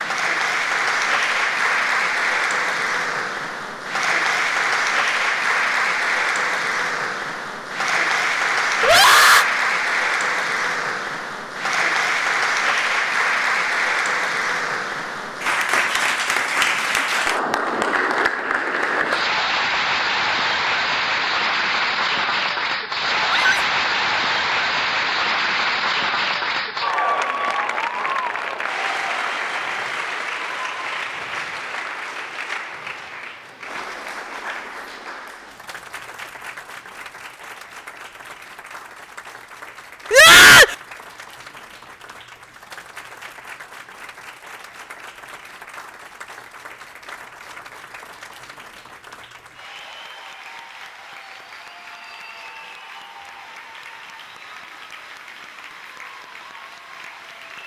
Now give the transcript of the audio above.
(no speech)